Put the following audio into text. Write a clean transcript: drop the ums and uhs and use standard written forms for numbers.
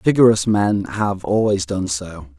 vigorous men have always done so.